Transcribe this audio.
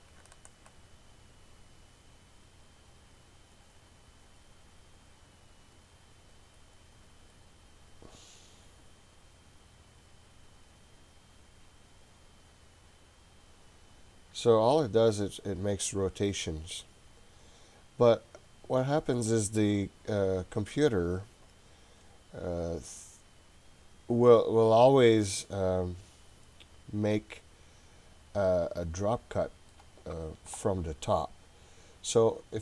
So all it does is it makes rotations. But what happens is the computer will always make a drop cut from the top. So